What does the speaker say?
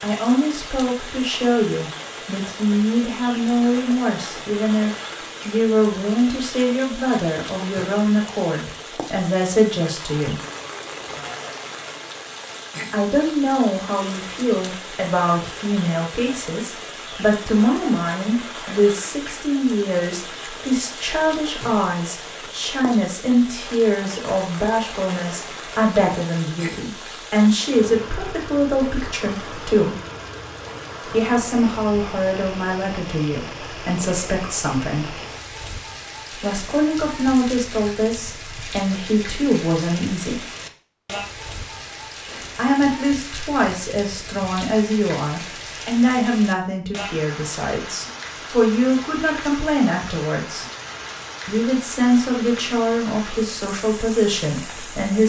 I only spoke to show you that you need have no remorse even if you were willing to save your brother of your own accord, as I suggest to you. I don't know how you feel about female cases, but to my mind, with 16 years, his childish eyes, shyness and tears of bashfulness are better than beauty. And she is a perfect little picture, too. He has somehow heard of my letter to you and suspects something. Raskolnikov noticed all this, and he too was uneasy. I am at least twice as strong as you are, and I have nothing to fear besides, for you could not complain afterwards. Vivid sense of the charm of his social position and his